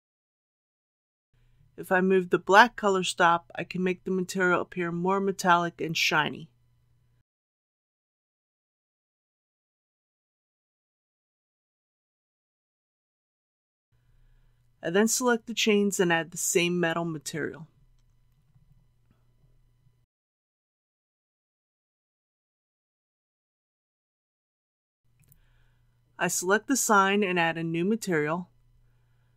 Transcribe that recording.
If I move the black color stop, I can make the material appear more metallic and shiny. I then select the chains and add the same metal material. I select the sign and add a new material.